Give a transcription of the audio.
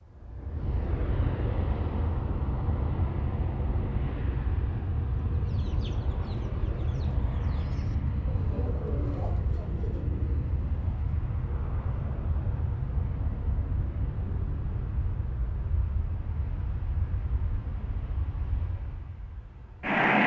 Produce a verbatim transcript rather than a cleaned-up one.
(no speech)